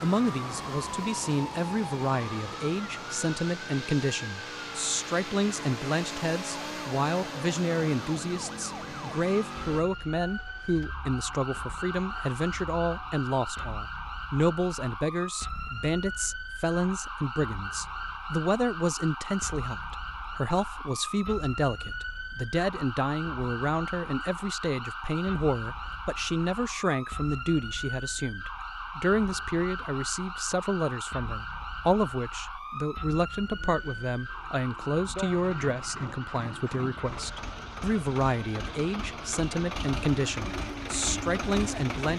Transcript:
Among these was to be seen every variety of age, sentiment, and condition. Striplings and blanched heads, wild, visionary enthusiasts, grave, heroic men who, in the struggle for freedom, had ventured all and lost all. Nobles and beggars, bandits, felons, and brigands. The weather was intensely hot. Her health was feeble and delicate. The dead and dying were around her in every stage of pain and horror, but she never shrank from the duty she had assumed. During this period, I received several letters from her, all of which, though reluctant to part with them, I enclose to your address in compliance with your request. Every variety of age, sentiment, and condition. Striplings and blanched